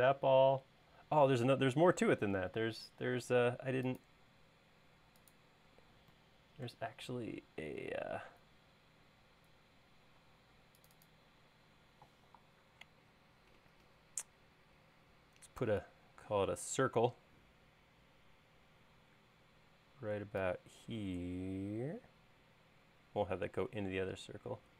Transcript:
that ball. Oh, there's more to it than that. There's actually a let's call it a circle right about here. We'll have that go into the other circle.